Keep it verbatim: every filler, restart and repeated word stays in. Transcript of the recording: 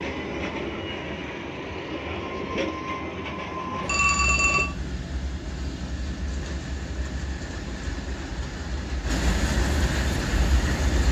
(no speech)